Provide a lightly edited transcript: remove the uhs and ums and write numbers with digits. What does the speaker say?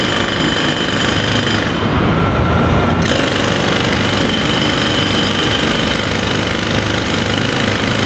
(no speech)